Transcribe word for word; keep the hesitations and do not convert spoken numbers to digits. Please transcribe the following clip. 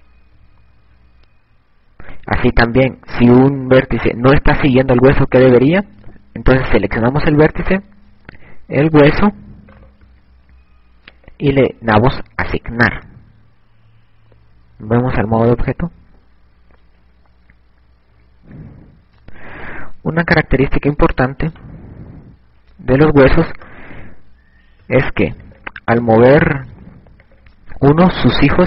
Así también, si un vértice no está siguiendo el hueso que debería, entonces seleccionamos el vértice, el hueso, y le damos asignar. Vamos al modo de objeto. Una característica importante de los huesos es que al mover uno, sus hijos